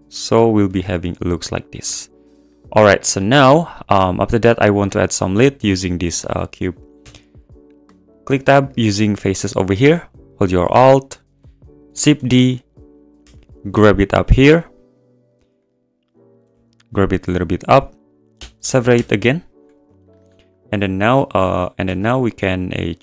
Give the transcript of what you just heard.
So we'll be having looks like this. Alright, so now after that I want to add some lid using this cube. Click tab using faces over here, hold your Alt, Shift D, grab it up here, grab it a little bit up, separate again, and then now we can